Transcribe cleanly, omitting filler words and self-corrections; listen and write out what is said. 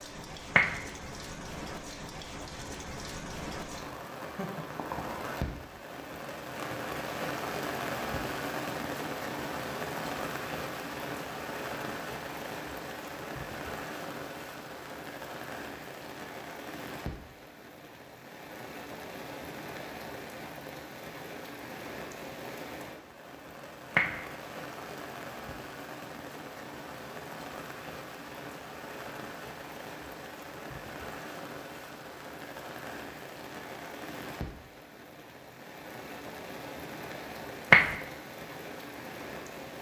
(no speech)